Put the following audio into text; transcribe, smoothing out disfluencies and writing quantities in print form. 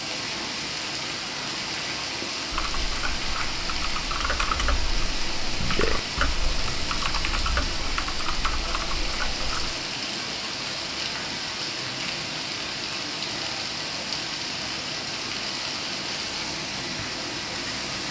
(no speech)